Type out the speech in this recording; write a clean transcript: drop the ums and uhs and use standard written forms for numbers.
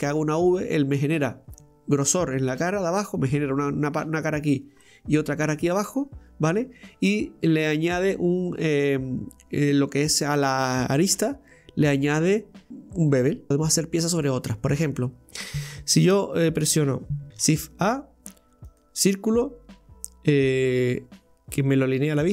que hago una V, él me genera grosor en la cara de abajo, me genera una cara aquí y otra cara aquí abajo, ¿vale? Y le añade lo que es a la arista, le añade un bevel. Podemos hacer piezas sobre otras. Por ejemplo, si yo presiono Shift A, círculo, que me lo alinea a la vista,